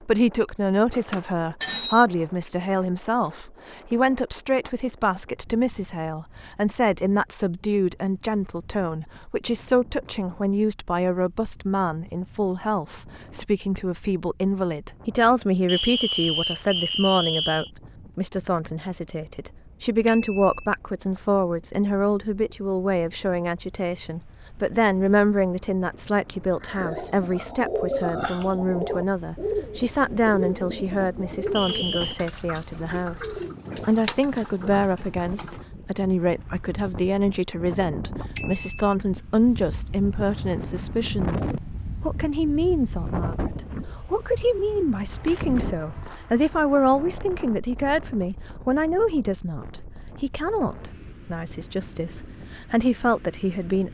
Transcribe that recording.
But he took no notice of her, hardly of Mr. Hale himself. He went up straight with his basket to Mrs. Hale, and said in that subdued and gentle tone which is so touching when used by a robust man in full health, speaking to a feeble invalid: "He tells me he repeated to you what I said this morning about—" Mr. Thornton hesitated. She began to walk backwards and forwards in her old habitual way of showing agitation, but then, remembering that in that slightly built house every step was heard from one room to another, she sat down until she heard Mrs. Thornton go safely out of the house. "And I think I could bear up against, at any rate I could have the energy to resent, Mrs. Thornton's unjust, impertinent suspicions." "What can he mean?" thought Margaret. "What could he mean by speaking so, as if I were always thinking that he cared for me, when I know he does not? He cannot. Nice is justice." And he felt that he had been